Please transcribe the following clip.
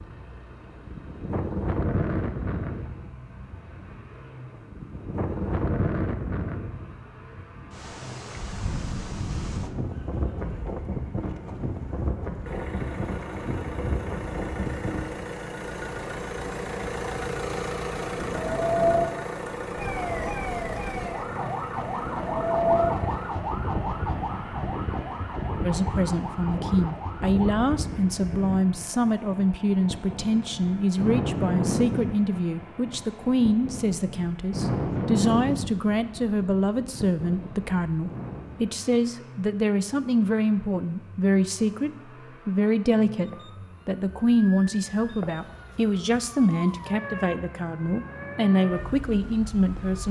A present from the king. A last and sublime summit of impudence pretension is reached by a secret interview, which the queen, says the countess, desires to grant to her beloved servant, the cardinal. It says that there is something very important, very secret, very delicate, that the queen wants his help about. He was just the man to captivate the cardinal, and they were quickly intimate persons.